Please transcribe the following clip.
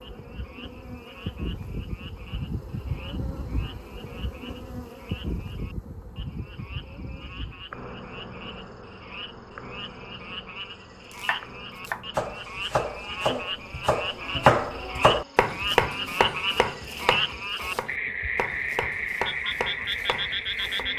(no speech)